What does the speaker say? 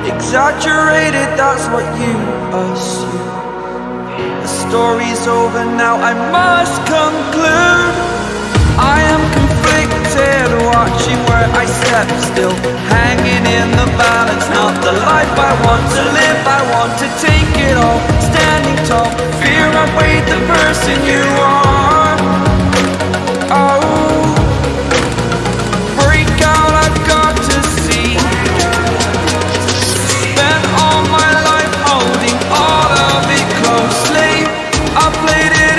Exaggerated, that's what you assume. The story's over now, I must conclude. I am conflicted, watching where I step still, hanging in the balance, not the life I want to live. I want to take it all, standing tall, fear I've weighed the person you are. Oh, break out, I've got to see. Spent all my life holding all of it closely. I played it